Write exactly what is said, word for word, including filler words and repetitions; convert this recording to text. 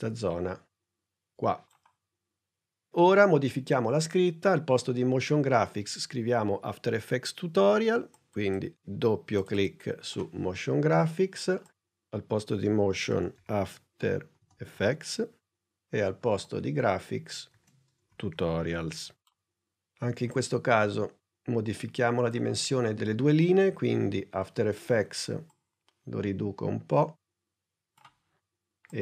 questa zona qua. Ora modifichiamo la scritta, al posto di Motion Graphics scriviamo After Effects Tutorial, quindi doppio clic su Motion Graphics, al posto di Motion After Effects e al posto di Graphics Tutorials. Anche in questo caso modifichiamo la dimensione delle due linee, quindi After Effects lo riduco un po'